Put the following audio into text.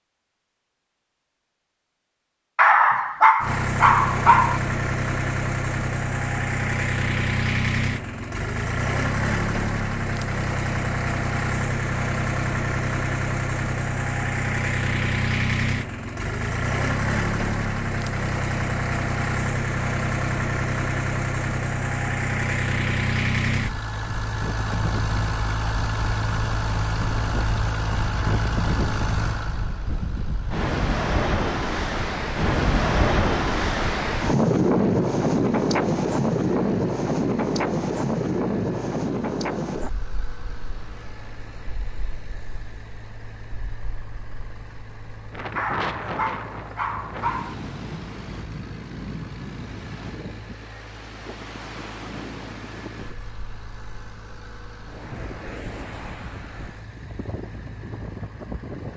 (no speech)